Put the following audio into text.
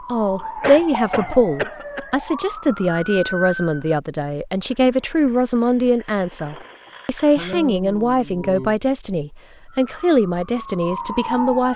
Oh, there you have the pull. I suggested the idea to Rosamond the other day, and she gave a true Rosamondian answer. They say hanging and wiving go by destiny, and clearly my destiny is to become the wife